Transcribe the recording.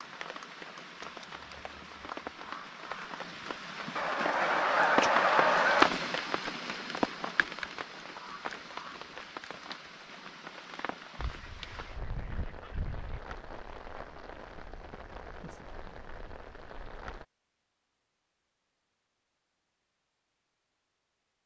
(no speech)